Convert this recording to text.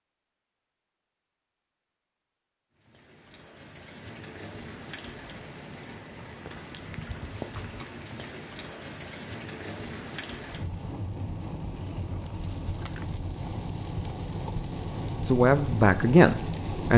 So we're back again.